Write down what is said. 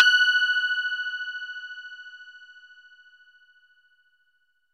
(no speech)